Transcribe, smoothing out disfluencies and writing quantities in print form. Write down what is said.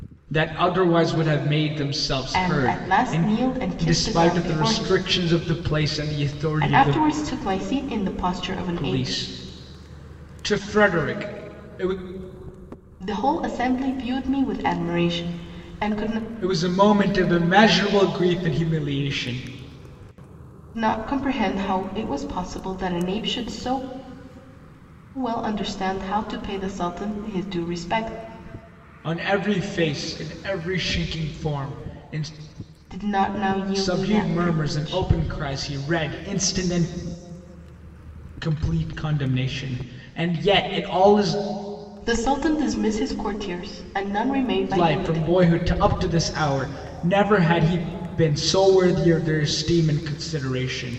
that otherwise would have made themselves heard, at last kneeled and kissed the ground, in spite of the restrictions of the place and the authority and afterwards took my seat in the posture of an police. To Frederick, the whole assembly viewed me with admiration, and could not... It was a moment of immeasurable grief and humiliation. Not comprehend how it was possible that an ape should so well understand how to pay the Sultan his due respect. On every face, in every shrinking form, in did not now yield subdued murmurs and open cries, he read instant and complete condemnation. And yet, in all his... The Sultan dismissed his courtiers, and none remained by life from boyhood to up to this hour. Never had he been so worthy of their esteem and consideration.